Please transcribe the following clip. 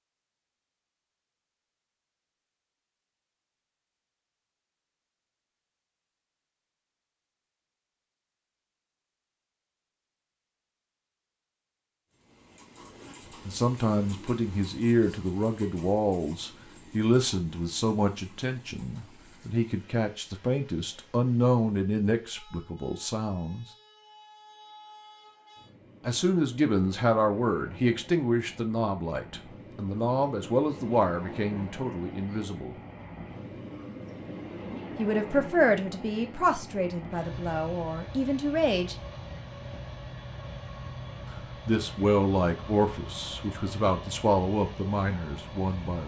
And sometimes, putting his ear to the rugged walls, he listened with so much attention that he could catch the faintest unknown and inexplicable sounds. As soon as Gibbons had our word he extinguished the knob light, and the knob as well as the wire became totally invisible. He would have preferred her to be prostrated by the blow, or even to rage. This well-like orifice, which was about to swallow up the miners one by